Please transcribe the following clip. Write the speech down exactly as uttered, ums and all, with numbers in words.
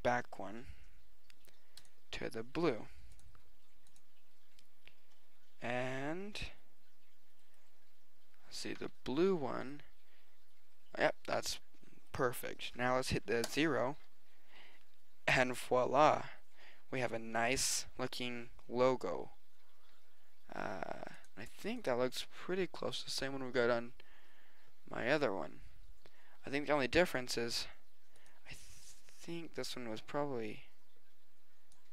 back one to the blue. And let's see, the blue one, yep, that's perfect. Now let's hit the zero, and voila, we have a nice looking logo. Uh, I think that looks pretty close to the same one we got on my other one. I think the only difference is I th think this one was probably